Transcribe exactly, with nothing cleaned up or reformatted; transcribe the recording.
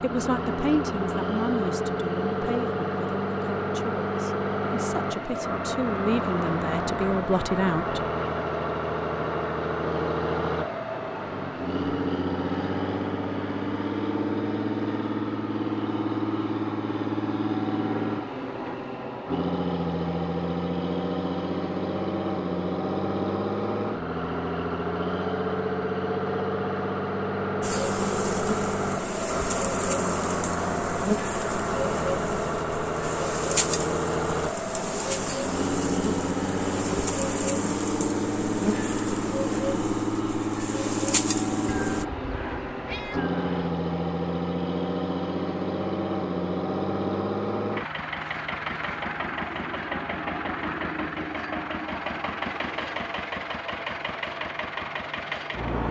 It was like the paintings that Mum used to do on the pavement with all the coloured chalks, and such a pity too, leaving them there to be all blotted out.